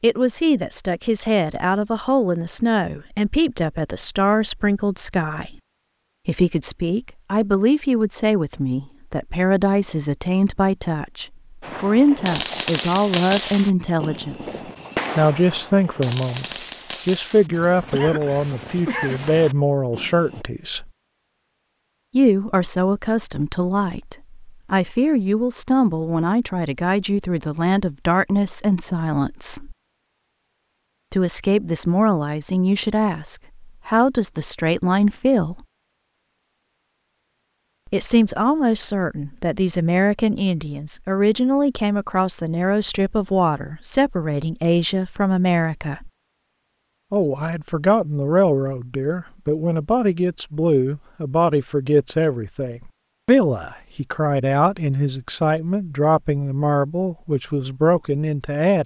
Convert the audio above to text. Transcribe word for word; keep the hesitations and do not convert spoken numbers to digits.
It was he that stuck his head out of a hole in the snow and peeped up at the star-sprinkled sky. If he could speak, I believe he would say with me that paradise is attained by touch, for in touch is all love and intelligence. Now just think for a moment. Just figure up a little on the future of bad moral certainties. You are so accustomed to light. I fear you will stumble when I try to guide you through the land of darkness and silence. To escape this moralizing, you should ask, how does the straight line feel? It seems almost certain that these American Indians originally came across the narrow strip of water separating Asia from America. Oh, I had forgotten the railroad, dear, but when a body gets blue, a body forgets everything. Villa, he cried out in his excitement, dropping the marble, which was broken into atoms.